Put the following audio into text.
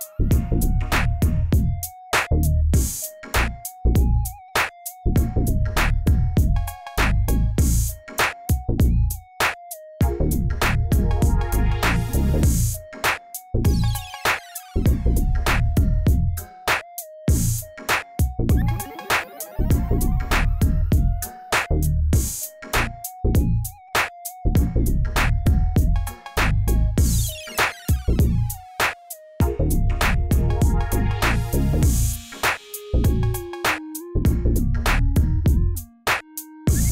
(no speech)